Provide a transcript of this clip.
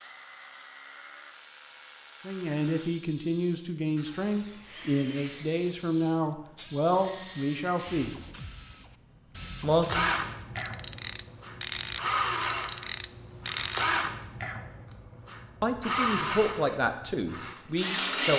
And if he continues to gain strength in 8 days from now, well, we shall see. By beginning to talk like that too, we shall